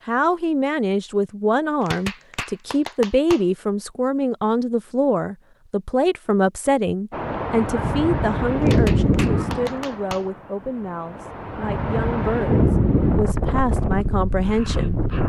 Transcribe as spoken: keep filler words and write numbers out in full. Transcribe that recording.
How he managed with one arm to keep the baby from squirming onto the floor, the plate from upsetting, and to feed the hungry urchins who stood in a row with open mouths, like young birds, was past my comprehension.